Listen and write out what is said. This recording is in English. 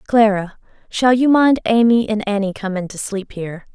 Clara, shall you mind Amy and Annie coming to sleep here?